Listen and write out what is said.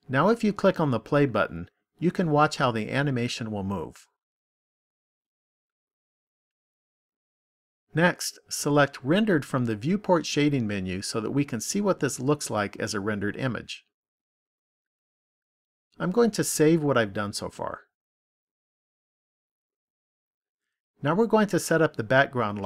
Now if you click on the play button, you can watch how the animation will move. Next, select Rendered from the Viewport Shading menu so that we can see what this looks like as a rendered image. I'm going to save what I've done so far. Now we're going to set up the background